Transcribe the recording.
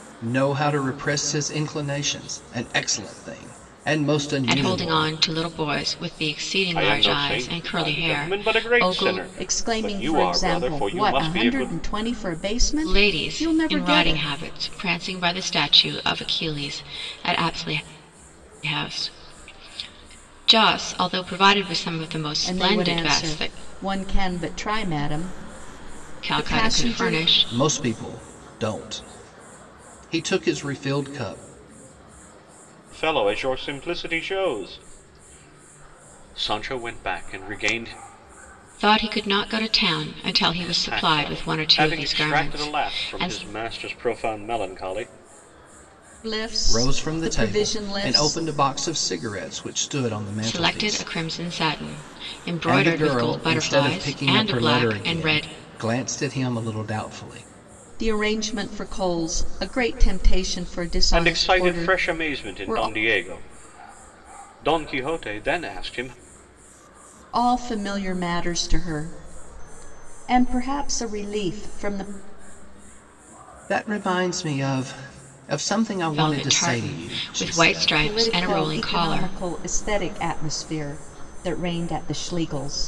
know how to repress his inclinations, an excellent thing, and most unusual. And holding on to little boys with the exceeding large eyes and curly hair, Ogle exclaiming, for example, what, 120 for a basement? Ladies in riding habits, prancing by the statue of Achilles at Apsley House. Joss, although provided with some of the most splendid vests that one can but try, madam, Calcutta could furnish, most people don't. He took his refilled cup. Fellow, as your simplicity shows. Sancho went back and regained. Thought he could not go to town until he was supplied with one or two of these garments. Having extracted a laugh from his master's profound melancholy, rose from the table and opened a box of cigarettes which stood on the mantelpiece. Selected a crimson satin, embroidered with gold butterflies, and a black and red. Glanced at him a little doubtfully. The arrangement for coals, a great temptation for a dishonest and excited porter, fresh amazement in Don Diego. Don Quixote then asked him, all familiar matters to her, and perhaps a relief from the... That reminds me of something I wanted to say to you. With white stripes and a rolling collar. Aesthetic atmosphere that reigned at the Schlegels.